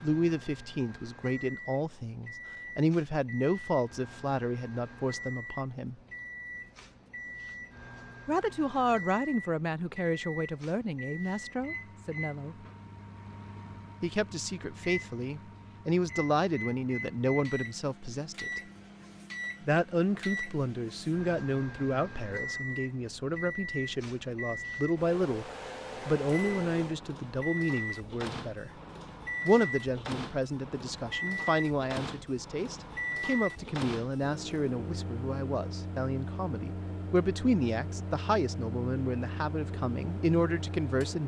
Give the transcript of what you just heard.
Louis XV was great in all things, and he would have had no faults if flattery had not forced them upon him. Rather too hard riding for a man who carries your weight of learning, eh, Mastro? Said Nello. He kept his secret faithfully, and he was delighted when he knew that no one but himself possessed it. That uncouth blunder soon got known throughout Paris and gave me a sort of reputation which I lost little by little, but only when I understood the double meanings of words better. One of the gentlemen present at the discussion, finding my answer to his taste, came up to Camille and asked her in a whisper who I was, telling in comedy, where between the acts the highest noblemen were in the habit of coming in order to converse in